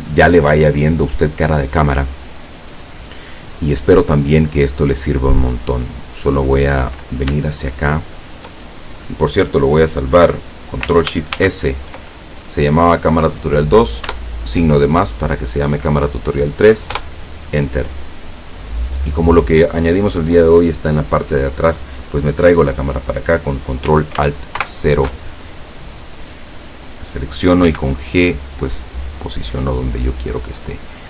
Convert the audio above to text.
ya le vaya viendo a usted cara de cámara. Y espero también que esto le sirva un montón. Solo voy a venir hacia acá. Y por cierto, lo voy a salvar. Control Shift S. Se llamaba cámara tutorial 2. Signo de más para que se llame cámara tutorial 3. Enter. Y como lo que añadimos el día de hoy está en la parte de atrás, pues me traigo la cámara para acá con Control Alt 0. Selecciono y con G pues posiciono donde yo quiero que esté.